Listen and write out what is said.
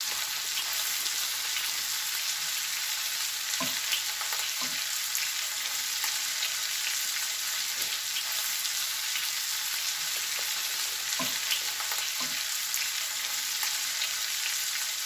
(no speech)